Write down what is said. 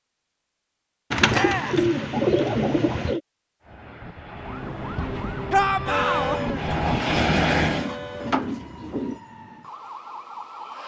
Come on!